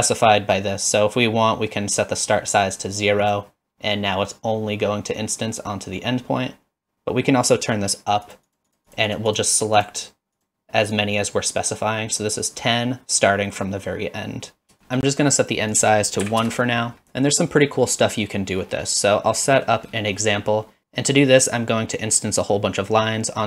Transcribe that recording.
specified by this. So if we want, we can set the start size to 0, and now it's only going to instance onto the endpoint. But we can also turn this up, and it will just select as many as we're specifying. So this is 10 starting from the very end. I'm just going to set the end size to 1 for now, and there's some pretty cool stuff you can do with this. So I'll set up an example, and to do this, I'm going to instance a whole bunch of lines on